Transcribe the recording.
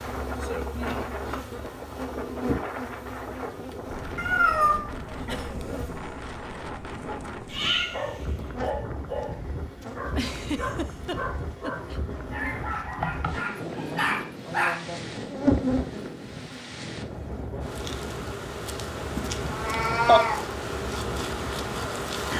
So